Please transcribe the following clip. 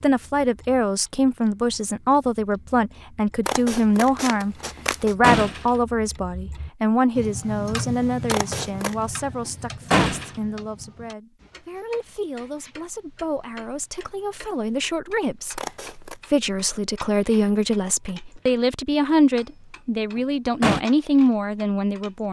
Then a flight of arrows came from the bushes, and although they were blunt and could do him no harm, they rattled all over his body, and one hit his nose and another his chin, while several stuck fast in the loaves of bread. Verily feel those blessed bow arrows tickling a fellow in the short ribs, vigorously declared the younger Gillespie. They live to be 100. They really don't know anything more than when they were born.